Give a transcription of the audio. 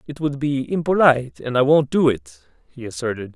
It would be impolite, and I won't do it, he asserted.